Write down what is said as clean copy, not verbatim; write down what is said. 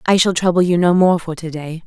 I shall trouble you no more for today.